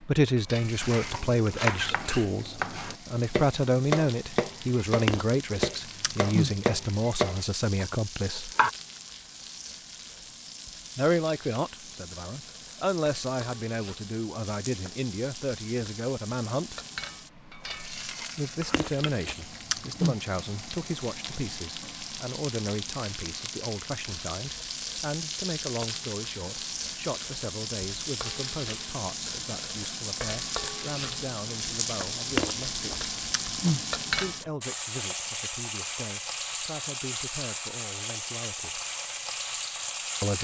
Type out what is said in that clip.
but it is dangerous work to play with edged tools, and if Pratt had only known it, he was running great risks in using Esther Mawson as a semi-accomplice. "Very likely not," said the Baron, "unless I had been able to do as I did in India 30 years ago at a manhunt." With this determination, Mr. Munchausen took his watch to pieces, an ordinary timepiece of the old-fashioned kind, and, to make a long story short, shot for several days with the component parts of that useful affair rammed down into the barrel of the old musket. Since Eldrick's visit of the previous day, Pratt had been prepared for all eventualities.